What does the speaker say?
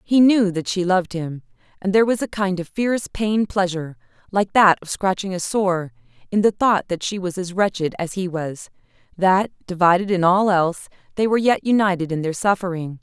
He knew that she loved him, and there was a kind of fierce pain-pleasure, like that of scratching a sore, in the thought that she was as wretched as he was, that, divided in all else, they were yet united in their suffering.